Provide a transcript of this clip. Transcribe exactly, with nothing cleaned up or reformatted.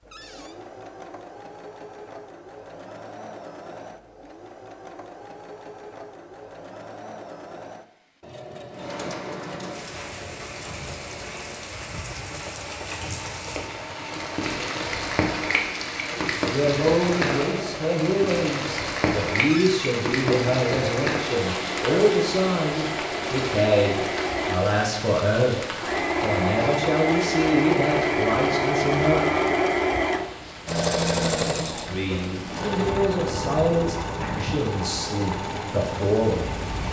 The Lord is the heavens, the peace shall be with our resurrection. All decide, decay. Alas for earth, for never shall we see that brightness in her eyes. Dream, the doors of silenced action sleep, the fallen